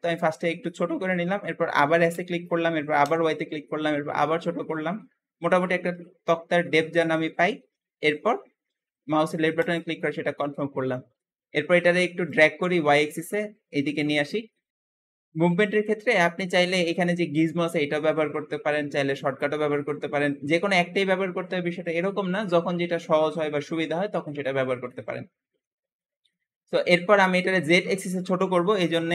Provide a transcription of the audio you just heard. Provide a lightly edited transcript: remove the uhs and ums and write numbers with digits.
তো আমি ফার্স্টে একটু ছোট করে নিলাম, এরপর আবার এসে ক্লিক করলাম, এরপর আবার ওয়াইতে ক্লিক করলাম, এরপর আবার ছোট করলাম, মোটামুটি একটা তক্তার ডেপথ যেন আমি পাই। এরপর মাউসের লেফট বাটনে ক্লিক করে সেটা কনফার্ম করলাম। এরপর এটারে একটু ড্র্যাগ করি ওয়াই এক্সিসে, এইদিকে নিয়ে আসি। মুভমেন্টের ক্ষেত্রে আপনি চাইলে এখানে যে গিজমো আছে এটাও ব্যবহার করতে পারেন, চাইলে শর্টকাটও ব্যবহার করতে পারেন, যে কোনো একটাই ব্যবহার করতে হবে বিষয়টা এরকম না, যখন যেটা সহজ হয় বা সুবিধা হয় তখন সেটা ব্যবহার করতে পারেন। তো এরপর আমি এটারে জেড এক্সিসে ছোট করব, এই জন্য